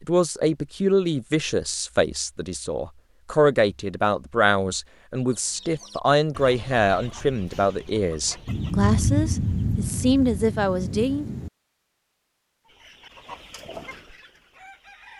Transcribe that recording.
It was a peculiarly vicious face that he saw, corrugated about the brows, and with stiff, iron-grey hair untrimmed about the ears. Glasses? It seemed as if I was digging.